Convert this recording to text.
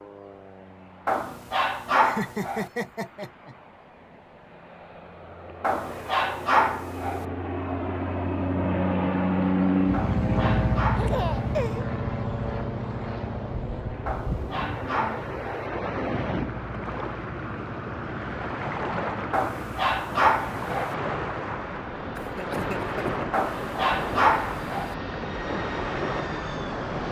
(no speech)